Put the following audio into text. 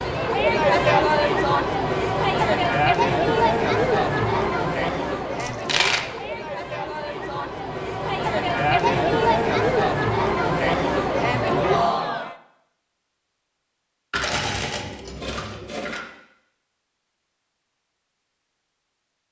(no speech)